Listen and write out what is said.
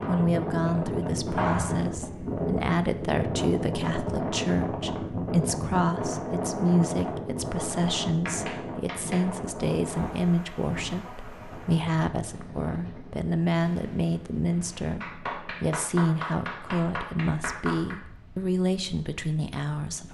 when we have gone through this process and added thereto the Catholic Church, its cross, its music, its processions, its census days and image worship, we have, as it were, been the man that made the minster. We have seen how it could and must be, the relation between the hours of